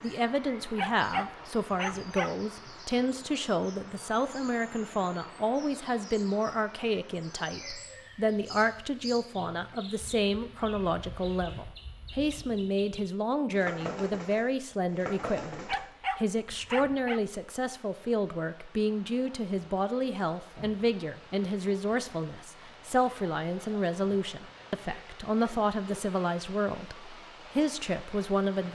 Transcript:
The evidence we have, so far as it goes, tends to show that the South American fauna always has been more archaic in type than the arctogeal fauna of the same chronological level. Haseman made his long journey with a very slender equipment, his extraordinarily successful fieldwork being due to his bodily health and vigor and his resourcefulness, self-reliance and resolution, effect on the thought of the civilized world. His trip was one of